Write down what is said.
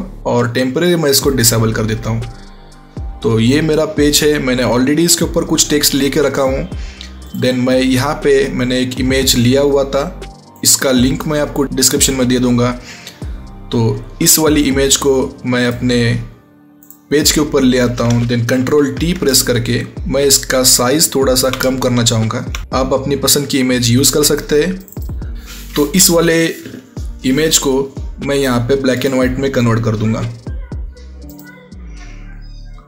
और टेम्परेरी मैं इसको डिसेबल कर देता हूँ। तो ये मेरा पेज है, मैंने ऑलरेडी इसके ऊपर कुछ टेक्स्ट लेके रखा हूँ। देन मैं यहाँ पे मैंने एक इमेज लिया हुआ था, इसका लिंक मैं आपको डिस्क्रिप्शन में दे दूँगा। तो इस वाली इमेज को मैं अपने पेज के ऊपर ले आता हूँ। देन Ctrl+T प्रेस करके मैं इसका साइज़ थोड़ा सा कम करना चाहूँगा। आप अपनी पसंद की इमेज यूज़ कर सकते हैं। तो इस वाले इमेज को मैं यहाँ पे ब्लैक एंड वाइट में कन्वर्ट कर दूँगा।